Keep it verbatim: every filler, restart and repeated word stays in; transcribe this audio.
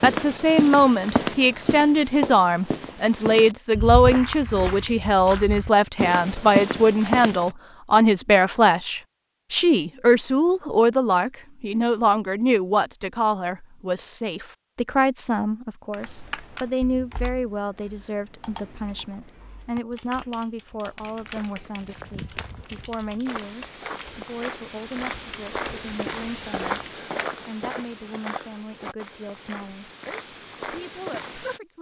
At the same moment he extended his arm and laid the glowing chisel which he held in his left hand by its wooden handle on his bare flesh. She, Ursule or the Lark, he no longer knew what to call her, was safe. They cried some, of course, but they knew very well they deserved the punishment, and it was not long before all of them were sound asleep. Before many years, the boys were old enough to drift with the neighboring families, and that made the woman's family a good deal smaller. You pull it perfectly